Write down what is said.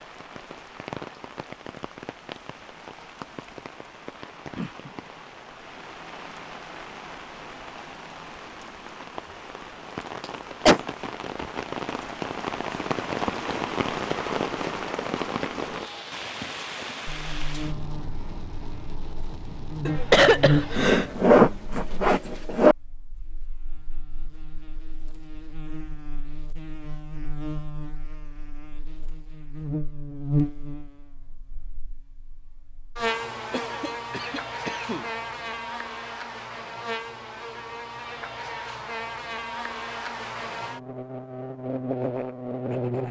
(no speech)